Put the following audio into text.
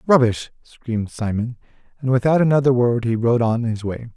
"Rubbish!" screamed Simon, and without another word he rode on his way.